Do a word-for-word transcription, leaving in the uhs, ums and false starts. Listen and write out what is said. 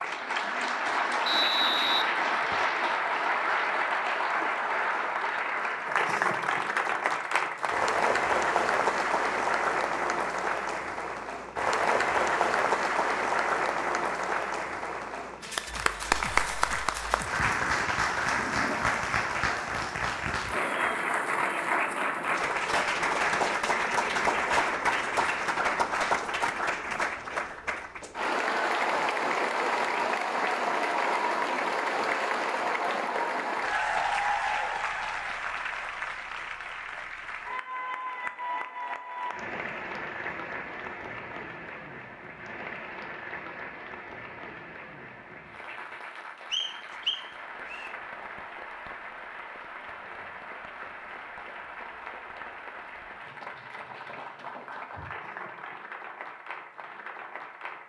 (no speech)